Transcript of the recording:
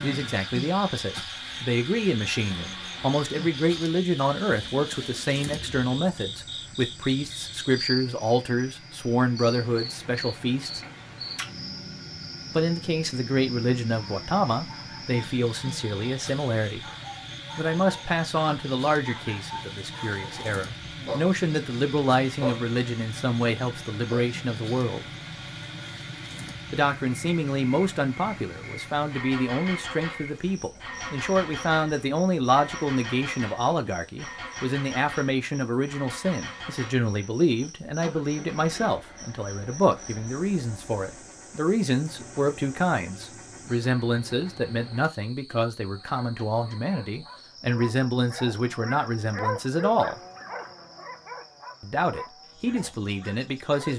It is exactly the opposite. They agree in machinery. Almost every great religion on earth works with the same external methods, with priests, scriptures, altars, sworn brotherhoods, special feasts. But in the case of the great religion of Gautama, they feel sincerely a similarity. But I must pass on to the larger cases of this curious error. The notion that the liberalizing of religion in some way helps the liberation of the world. The doctrine seemingly most unpopular was found to be the only strength of the people. In short, we found that the only logical negation of oligarchy was in the affirmation of original sin. This is generally believed, and I believed it myself, until I read a book giving the reasons for it. The reasons were of two kinds: resemblances that meant nothing because they were common to all humanity, and resemblances which were not resemblances at all. Doubt it. He disbelieved in it because his